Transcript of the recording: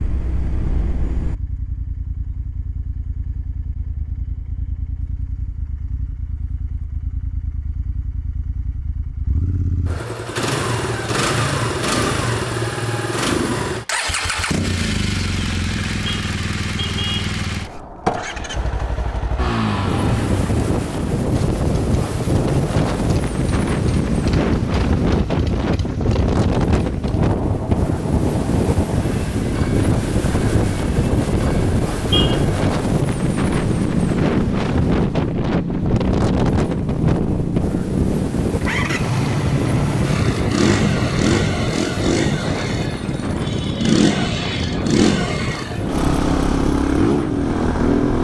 (no speech)